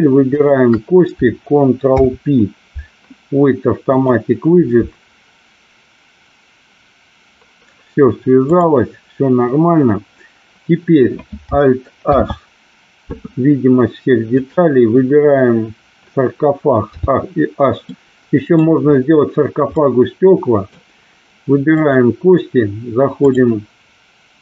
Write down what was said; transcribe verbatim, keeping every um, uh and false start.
Выбираем кости, контрол пи, with automatic widget. Все связалось, все нормально. Теперь Alt H, видимость всех деталей. Выбираем саркофаг H. Еще можно сделать саркофагу стекла. Выбираем кости, заходим